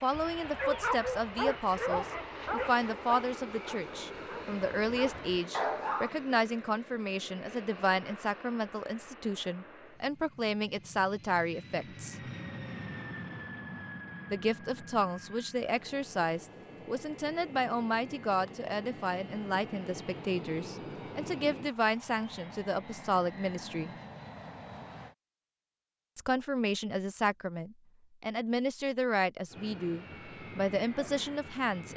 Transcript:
Following in the footsteps of the apostles, we find the fathers of the Church, from the earliest age, recognizing confirmation as a divine and sacramental institution and proclaiming its salutary effects. The gift of tongues which they exercised was intended by Almighty God to edify and enlighten the spectators, and to give divine sanction to the apostolic ministry. Its confirmation as a sacrament, and administer the rite as we do, by the imposition of hands